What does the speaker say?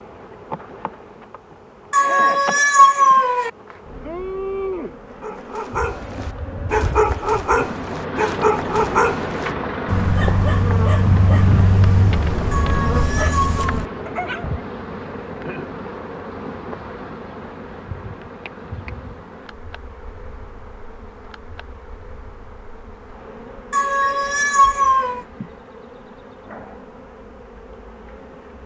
(no speech)